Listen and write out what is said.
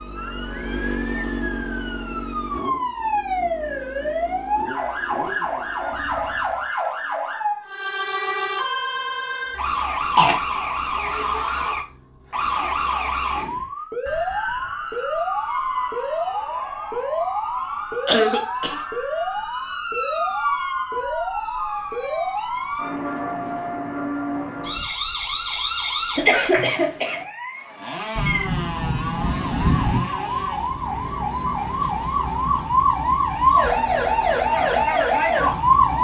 (no speech)